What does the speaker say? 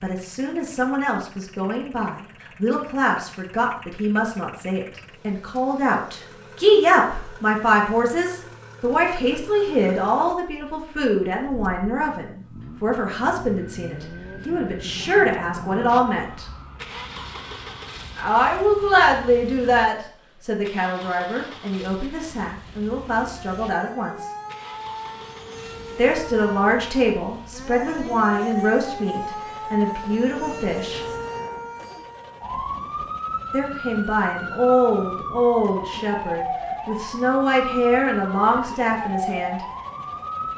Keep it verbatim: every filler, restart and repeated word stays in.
But as soon as someone else was going by, Little Klaus forgot that he must not say it, and called out, "Gee up, my five horses!" The wife hastily hid all the beautiful food and the wine in her oven, for if her husband had seen it, he would have been sure to ask what it all meant. "I will gladly do that," said the cattle driver, and he opened the sack, and Little Klaus struggled out at once. There stood a large table, spread with wine and roast meat, and a beautiful fish. There came by an old, old shepherd, with snow white hair and a long staff in his hand.